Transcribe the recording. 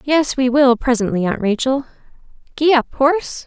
"Yes, we will presently, Aunt Rachel. Gee up, horse!"